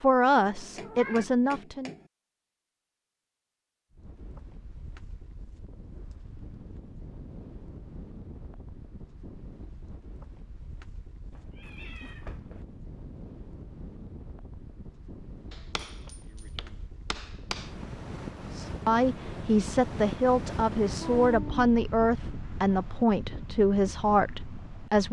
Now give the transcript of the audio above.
For us, it was enough to... He set the hilt of his sword upon the earth and the point to his heart.